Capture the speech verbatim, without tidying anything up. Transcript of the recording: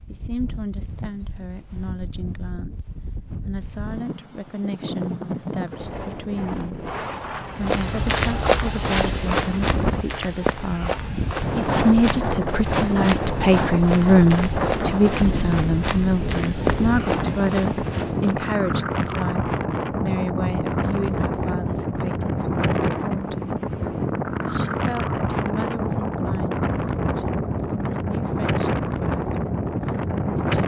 He seemed to understand her acknowledging glance, and a silent recognition was established between them. Whenever the clasp or the gaze went across each other's paths, it needed the pretty light paper in the rooms to reconcile them to Milton. Margaret rather encouraged the slight, merry way of viewing her father's acquaintance with Mister Thornton, because she felt that her mother was inclined to look upon this new friendship of her husband's with